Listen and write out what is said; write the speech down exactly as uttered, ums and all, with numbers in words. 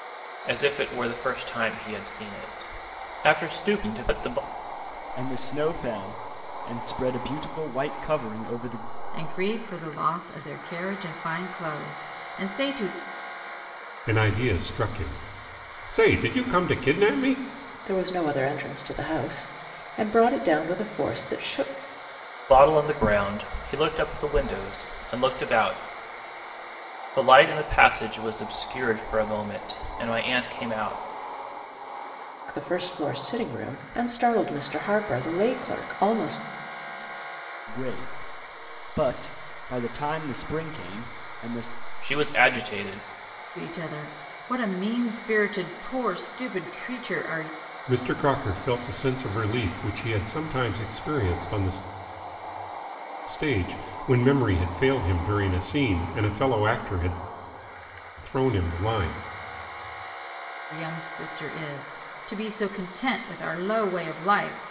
as if it were the first time he had seen it. After stooping to put the ball, and the snow fell, and spread a beautiful white covering over the and grieved for the loss of their carriage and fine clothes, and say to an idea struck him. Say, did you come to kidnap me? There was no other entrance to the house, and brought it down with a force that shook. Bottle on the ground, he looked up at the windows, and looked about. The light in the passage was obscured for a moment, and my aunt came out. The first floor sitting room, and startled Mister Harper, the lay clerk, almost grave. But by the time the spring came, and this she was agitated. Each other, what a mean-spirited, poor, stupid creature are you? Mister Crocker felt a sense of relief which he had sometimes experienced on the stage when memory had failed him during a scene and a fellow actor had thrown him the line. Our young sister is to be so content with our low way of life